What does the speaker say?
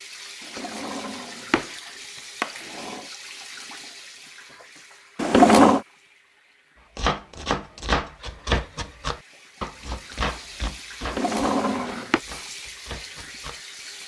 (no speech)